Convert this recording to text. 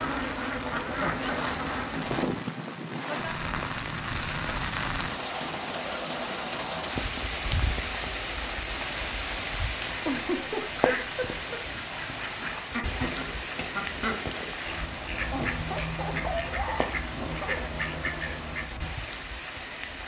(no speech)